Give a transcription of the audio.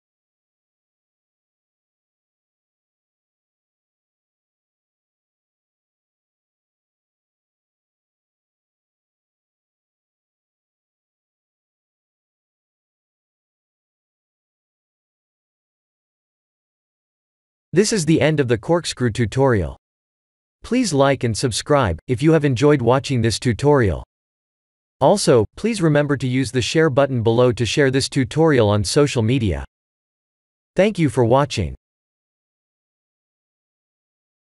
This is the end of the corkscrew tutorial. Please like and subscribe if you have enjoyed watching this tutorial. Also, please remember to use the share button below to share this tutorial on social media. Thank you for watching.